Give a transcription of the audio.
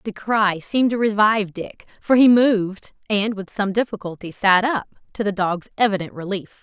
The cry seemed to revive Dick, for he moved and, with some difficulty, sat up, to the dog's evident relief.